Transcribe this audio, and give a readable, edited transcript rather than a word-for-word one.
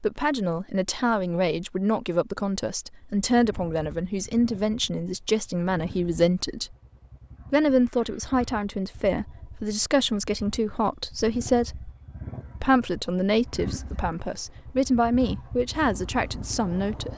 But Paganel, in a towering rage, would not give up the contest, and turned upon Glenarvan, whose intervention in this jesting manner he resented. Glenarvan thought it was high time to interfere, for the discussion was getting too hot, so he said: "Pamphlet on the natives of the Pampas, written by me, which has attracted some notice."